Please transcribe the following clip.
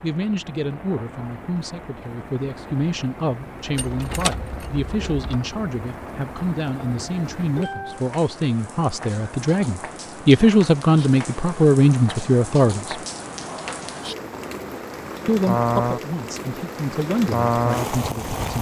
We have managed to get an order from the Home Secretary for the exhumation of Chamberlain's body. The officials in charge of it have come down in the same train with us. We're all staying across there at the Dragon. The officials have gone to make the proper arrangements with your authorities. Fill them up at once and take them to London into the